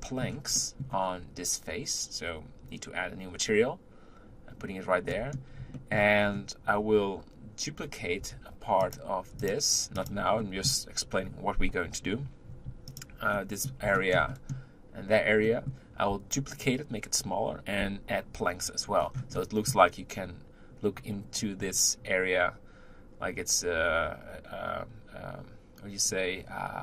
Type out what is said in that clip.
planks on this face, so need to add a new material. I'm putting it right there, and I will duplicate a part of this. Not now, I'm just explaining what we're going to do. This area and that area, I will duplicate it, make it smaller, and add planks as well, so it looks like you can look into this area like it's what do you say,